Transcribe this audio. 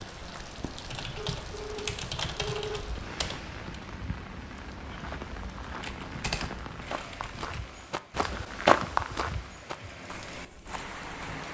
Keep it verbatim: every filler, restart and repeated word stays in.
(no speech)